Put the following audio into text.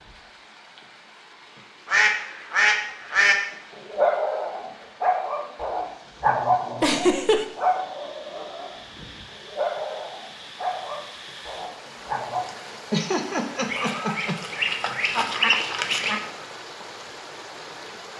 (no speech)